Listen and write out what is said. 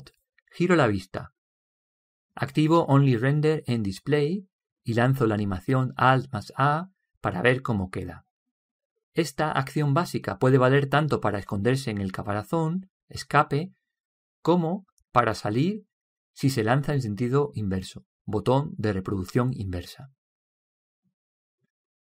Giro la vista. Activo Only Render en Display y lanzo la animación Alt+A para ver cómo queda. Esta acción básica puede valer tanto para esconderse en el caparazón, escape, como para salir si se lanza en sentido inverso, botón de reproducción inversa.